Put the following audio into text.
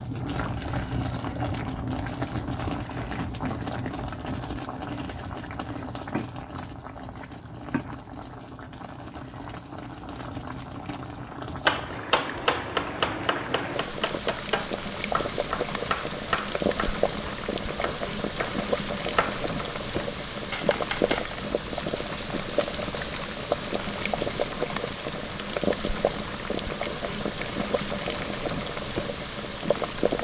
(no speech)